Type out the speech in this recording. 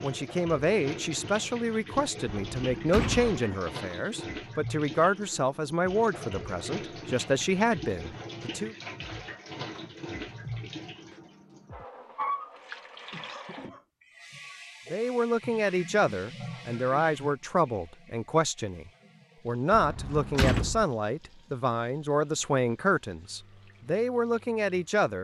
When she came of age, she specially requested me to make no change in her affairs, but to regard herself as my ward for the present, just as she had been. The two... They were looking at each other, and their eyes were troubled and questioning. Were not looking at the sunlight, the vines, or the swaying curtains. They were looking at each other,